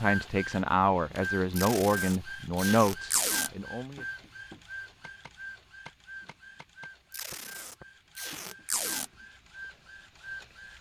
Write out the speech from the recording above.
sometimes takes an hour, as there is no organ nor notes, and only